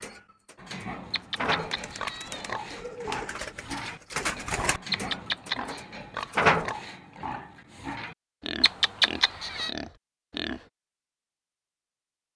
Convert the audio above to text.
(no speech)